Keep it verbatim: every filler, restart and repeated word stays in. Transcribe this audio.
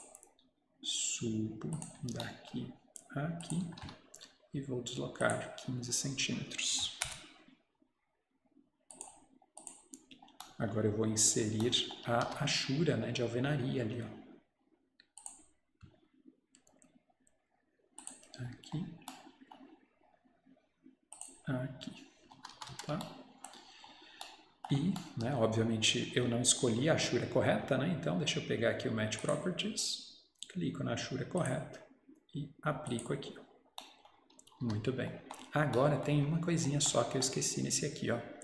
Subo daqui a aqui e vou deslocar quinze centímetros. Agora eu vou inserir a achura, né, de alvenaria ali, ó. Aqui. Aqui. Tá? E, né, obviamente, eu não escolhi a achura correta, né? Então, deixa eu pegar aqui o Match Properties, clico na achura correta e aplico aqui. Muito bem. Agora tem uma coisinha só que eu esqueci nesse aqui, ó.